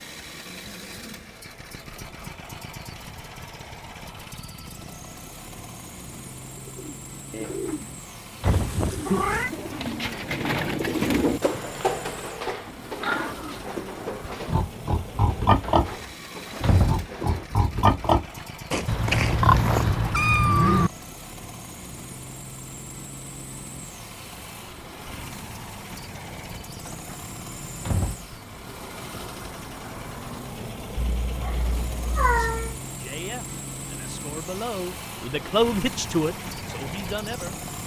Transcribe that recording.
Below with a clove hitched to it, so he's done ever.